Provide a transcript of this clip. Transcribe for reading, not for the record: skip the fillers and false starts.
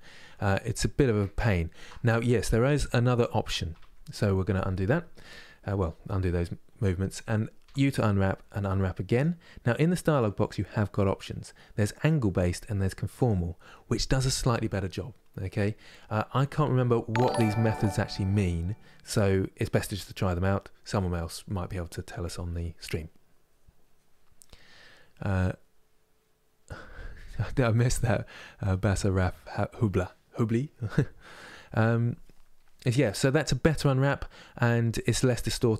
It's a bit of a pain. Now, yes, there is another option. So we're going to undo that. Well, undo those movements and U to unwrap and unwrap again. Now in this dialog box you have got options. There's angle based and there's conformal, which does a slightly better job. Okay, I can't remember what these methods actually mean, so it's best just to try them out. Someone else might be able to tell us on the stream. I missed that. Basaraf Hubli. Yeah, so that's a better unwrap and it's less distorted.